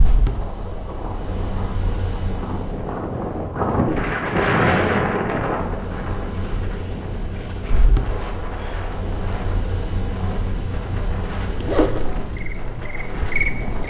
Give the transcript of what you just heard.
(no speech)